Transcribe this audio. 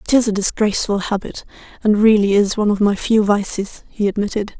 "'Tis a disgraceful habit, and really is one of my few vices," he admitted.